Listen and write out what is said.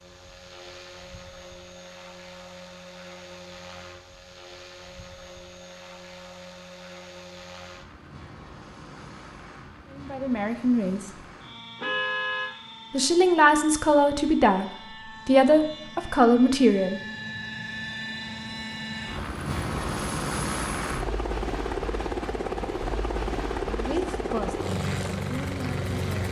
By the American race. The shilling license color to be dark, the other of colored material.